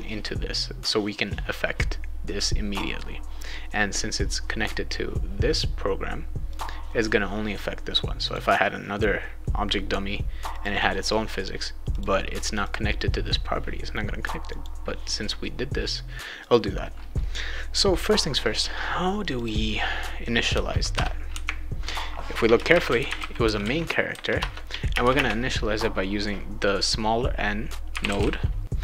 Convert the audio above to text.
into this so we can affect this immediately. And since it's connected to this program, it's going to only affect this one. So if I had another object dummy and it had its own physics, but it's not connected to this property, it's not going to connect it. But since we did this, I'll do that. So first things first, how do we initialize that? If we look carefully, it was a main character, and we're going to initialize it by using the smaller n node